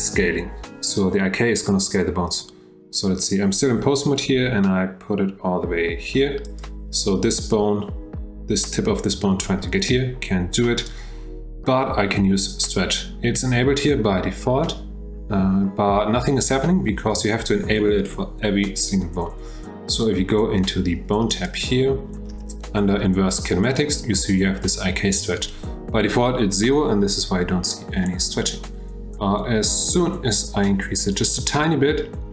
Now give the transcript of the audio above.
scaling. So the IK is going to scale the bones. So let's see, I'm still in pose mode here and I put it all the way here. So this bone, this tip of this bone trying to get here, can't do it, but I can use stretch. It's enabled here by default, but nothing is happening because you have to enable it for every single bone. So if you go into the bone tab here, under inverse kinematics, you see you have this IK stretch. By default it's 0 and this is why I don't see any stretching. As soon as I increase it just a tiny bit,